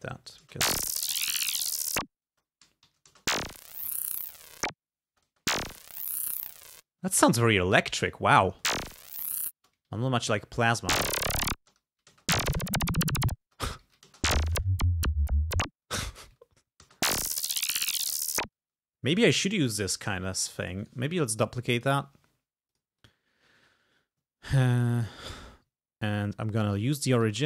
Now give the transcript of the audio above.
that because that sounds very electric. Wow. Not much like plasma. Maybe I should use this kind of thing. Maybe let's duplicate that. And I'm gonna use the origin.